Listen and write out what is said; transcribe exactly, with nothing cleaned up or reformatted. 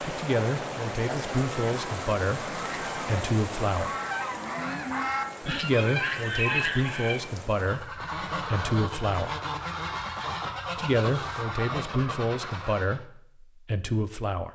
Put together four tablespoonfuls of butter and two of flour. Put together four tablespoonfuls of butter and two of flour. Put together four tablespoonfuls of butter and two of flour.